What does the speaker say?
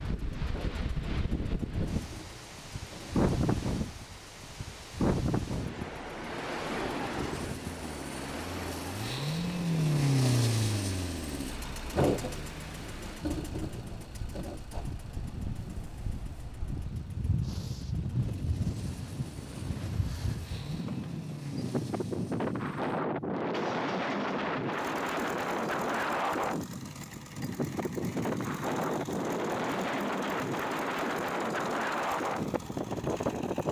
(no speech)